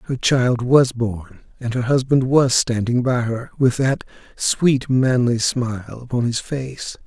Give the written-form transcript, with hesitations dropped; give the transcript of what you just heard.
Her child was born, and her husband was standing by her with that sweet manly smile upon his face.